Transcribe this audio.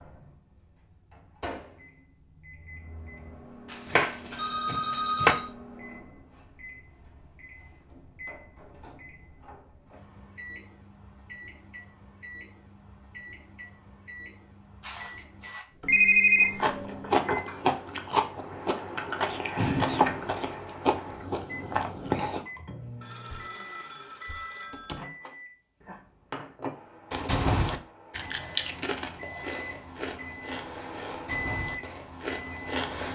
(no speech)